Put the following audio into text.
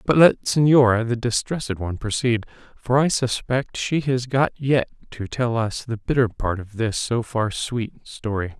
But let Señora, the distressed one, proceed, for I suspect she has got yet to tell us the bitter part of this so far sweet story.